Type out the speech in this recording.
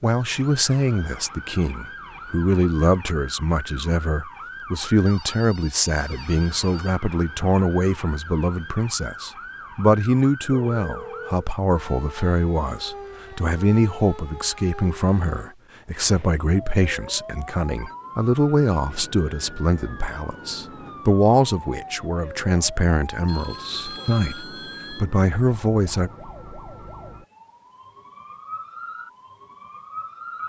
While she was saying this, the king, who really loved her as much as ever, was feeling terribly sad at being so rapidly torn away from his beloved princess. But he knew too well how powerful the fairy was to have any hope of escaping from her except by great patience and cunning. A little way off stood a splendid palace, the walls of which were of transparent emeralds. Night, but by her voice